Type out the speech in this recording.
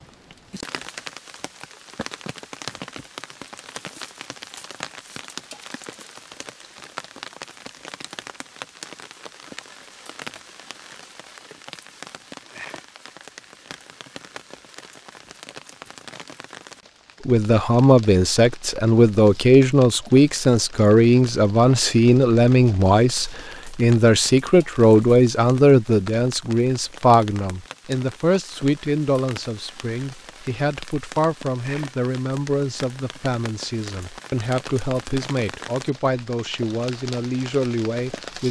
With the hum of insects and with the occasional squeaks and scurryings of unseen lemming mice in their secret roadways under the dense green sphagnum. In the first sweet indolence of spring, he had put far from him the remembrance of the famine season, and had to help his mate, occupied though she was in a leisurely way with